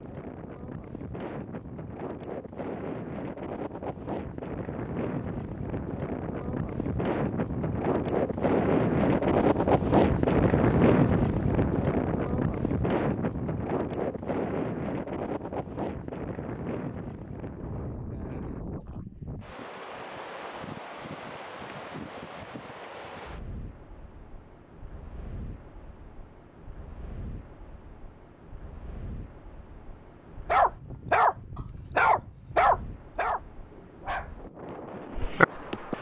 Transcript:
(no speech)